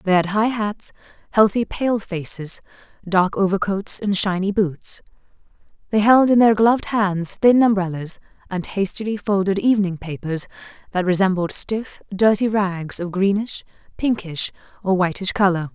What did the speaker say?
They had high hats, healthy pale faces, dark overcoats and shiny boots. They held in their gloved hands thin umbrellas and hastily folded evening papers that resembled stiff, dirty rags of greenish, pinkish, or whitish color.